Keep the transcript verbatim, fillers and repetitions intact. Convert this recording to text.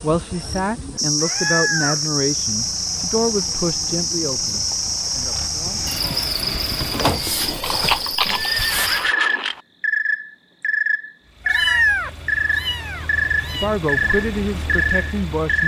While she sat and looked about in admiration, the door was pushed gently open, and a Spargo quitted his protecting bush